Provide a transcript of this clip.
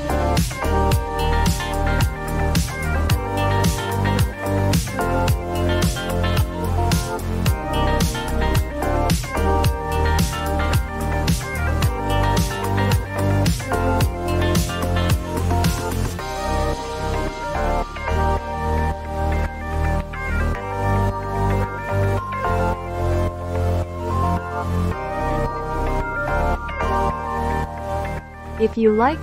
If you like